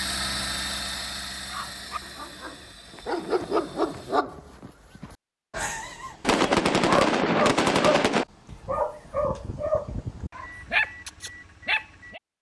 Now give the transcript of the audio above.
(no speech)